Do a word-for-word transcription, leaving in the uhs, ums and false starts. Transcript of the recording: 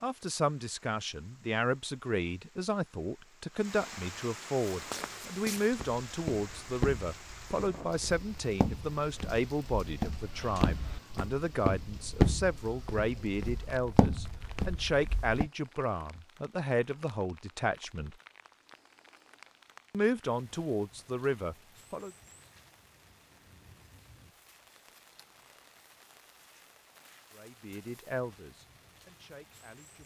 After some discussion, the Arabs agreed, as I thought, to conduct me to a ford, and we moved on towards the river, followed by seventeen of the most able-bodied of the tribe, under the guidance of several grey-bearded elders, and Sheikh Ali Jubran at the head of the whole detachment. We moved on towards the river, followed by grey-bearded elders, and Sheikh Ali Jubran.